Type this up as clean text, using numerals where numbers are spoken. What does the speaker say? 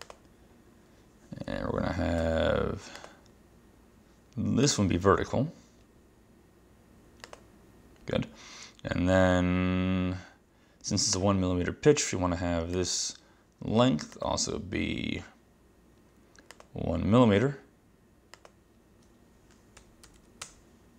And we're going to have this one be vertical. Good. And then, since it's a 1 millimeter pitch, we want to have this length also be 1 millimeter.